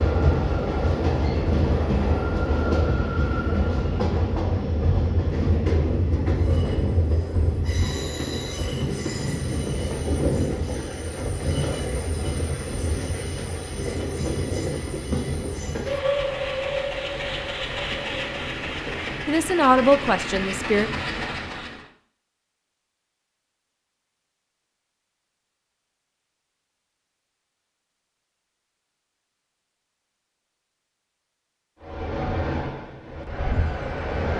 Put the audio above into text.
This inaudible question the spirit